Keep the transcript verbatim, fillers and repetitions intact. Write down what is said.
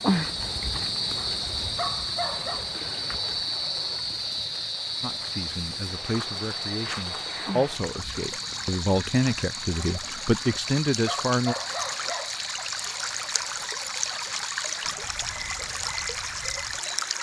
Hot season as a place of recreation also escaped the volcanic activity, but extended as far north.